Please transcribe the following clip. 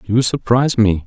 You surprise me.